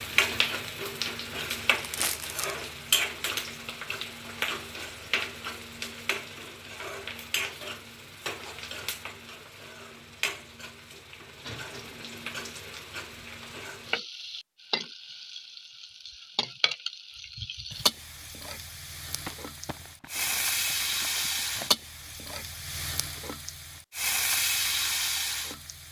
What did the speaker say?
(no speech)